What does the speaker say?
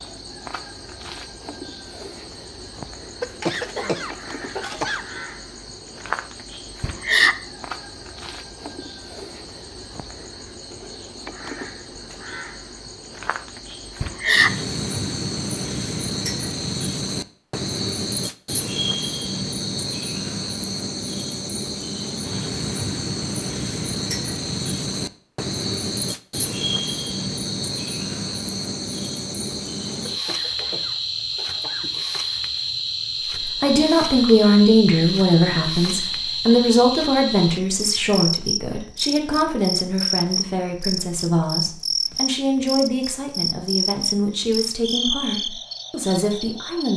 I do not think we are in danger, whatever happens, and the result of our adventures is sure to be good. She had confidence in her friend, the Fairy Princess of Oz, and she enjoyed the excitement of the events in which she was taking part. It was as if the island